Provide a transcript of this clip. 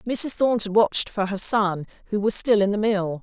Mrs. Thornton watched for her son, who was still in the mill.